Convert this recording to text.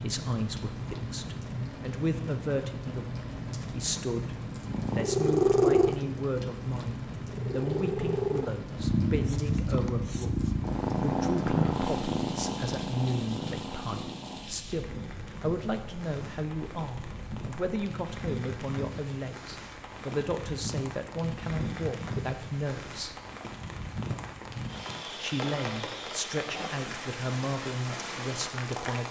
His eyes were fixed, and with averted look he stood, less moved by any word of mine than weeping willows bending o'er a brook, or drooping poppies as at noon they pine. Still, I would like to know how you are, and whether you got home upon your own legs, for the doctors say that one cannot walk without nerves." She lay stretched out with her marble neck resting upon a